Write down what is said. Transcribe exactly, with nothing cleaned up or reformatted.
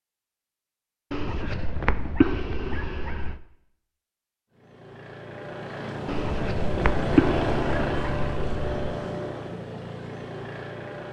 (no speech)